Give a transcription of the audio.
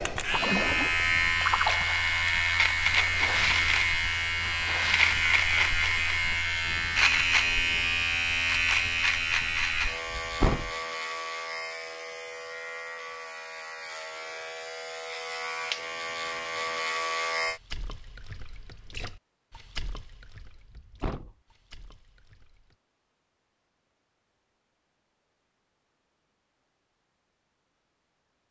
(no speech)